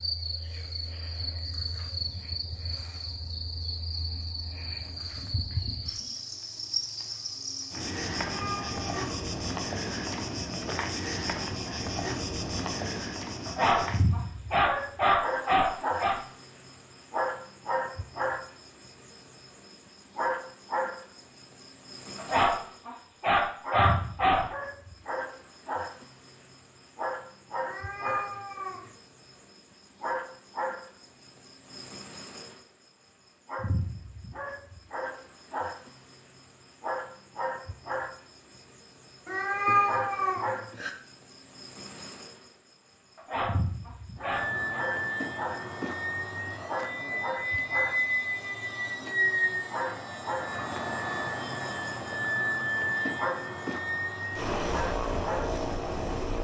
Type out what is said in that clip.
(no speech)